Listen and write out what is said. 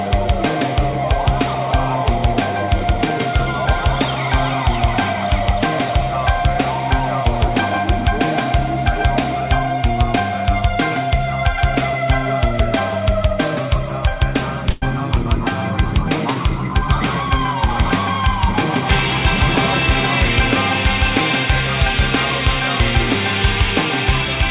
(no speech)